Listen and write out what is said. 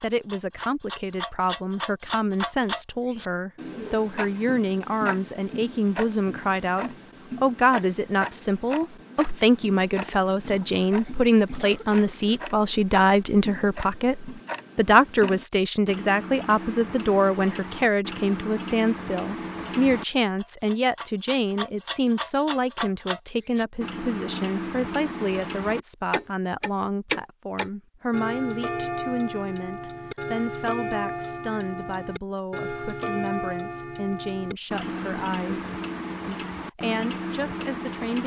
That it was a complicated problem her common sense told her, though her yearning arms and aching bosom cried out, "Oh God, is it not simple?" "Oh, thank you, my good fellow," said Jane, putting the plate on the seat while she dived into her pocket. The doctor was stationed exactly opposite the door when her carriage came to a standstill. Mere chance, and yet to Jane it seemed so like him to have taken up his position precisely at the right spot on that long platform. Her mind leaped to enjoyment, then fell back stunned by the blow of quick remembrance, and Jane shut her eyes. And just as the train